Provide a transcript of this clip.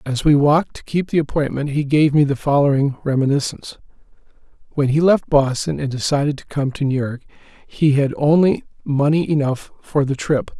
As we walked to keep the appointment, he gave me the following reminiscence. When he left Boston and decided to come to New York, he had only money enough for the trip,